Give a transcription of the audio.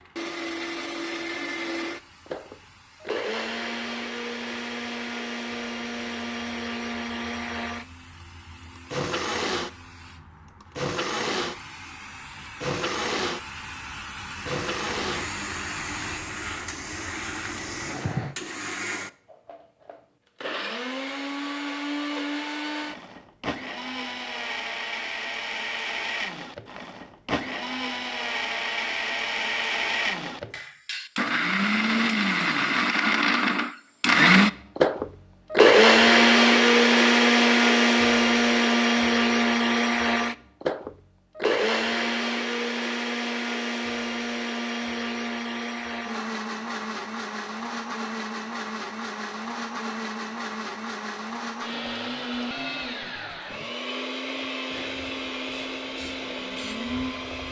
(no speech)